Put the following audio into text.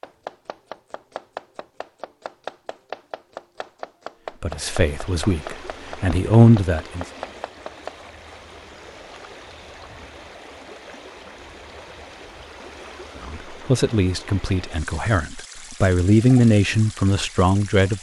But his faith was weak, and he owned that was at least complete and coherent, by relieving the nation from the strong dread of